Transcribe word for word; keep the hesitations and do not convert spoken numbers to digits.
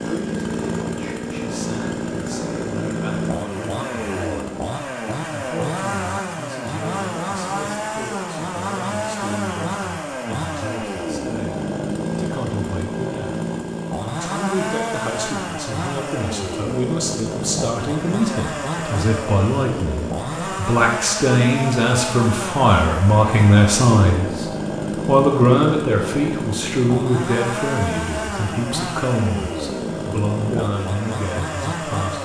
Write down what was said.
We must have started the meeting. As if by lightning, black stains as from fire marking their sides, while the ground at their feet was strewn with dead fir needles and heaps of coals, blown down in the gales of past